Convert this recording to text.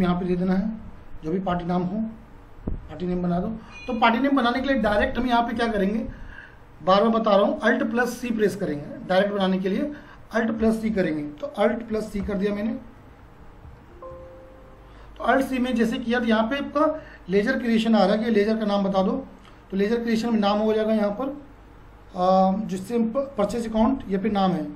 यहाँ पे दे देना है, जो भी पार्टी नाम हो पार्टी नेम बना दो। तो पार्टी नेम बनाने के लिए डायरेक्ट हम यहाँ पे क्या करेंगे, बार बार बता रहा हूँ, Alt+C प्रेस करेंगे। डायरेक्ट बनाने के लिए Alt+C करेंगे। तो Alt+C कर दिया मैंने। तो Alt+C में जैसे किया तो यहाँ पे आपका लेजर क्रिएशन आ रहा है कि लेजर का नाम बता दो। तो लेजर क्रिएशन में नाम हो जाएगा यहाँ पर जो परचेज अकाउंट, ये पे नाम है